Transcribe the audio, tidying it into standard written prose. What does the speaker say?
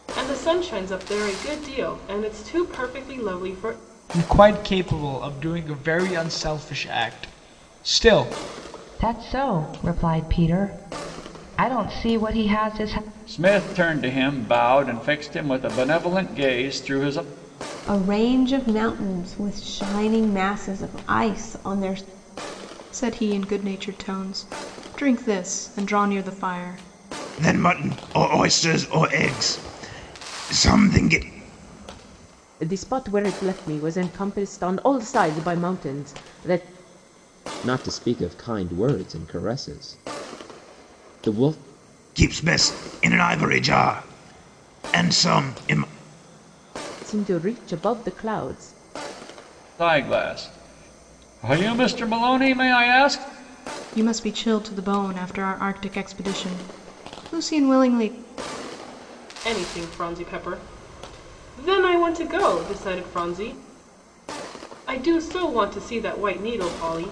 And the sun shines up there a good deal, and it's too perfectly lovely for... I'm quite capable of doing a very unselfish act. Still... That's so, replied Peter. I don't see what he has his... Smith turned to him, bowed, and fixed him with a benevolent gaze through his... A range of mountains with shining masses of ice on their... said he in good-natured tones. Drink this, and draw near the fire. Then mutton, or oysters, or eggs. Something get... The spot where it left me was encompassed on all sides by mountains that... Not to speak of kind words and caresses. The wolf... keeps best in an ivory jar, and some in... seem to reach above the clouds. Eyeglass. Are you Mr. Maloney, may I ask? You must be chilled to the bone after our Arctic expedition. Lucien willingly... Anything, Phronsie Pepper. Then I want to go, decided Phronsie. I do so want to see that white needle, Polly.